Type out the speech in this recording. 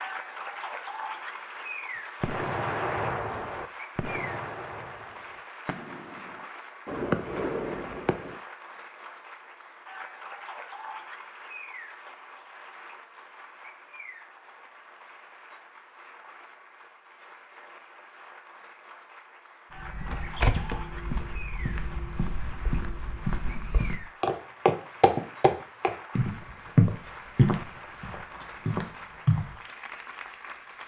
(no speech)